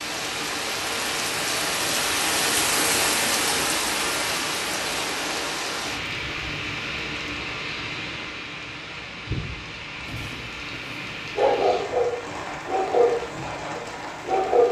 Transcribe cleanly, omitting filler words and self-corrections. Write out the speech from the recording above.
(no speech)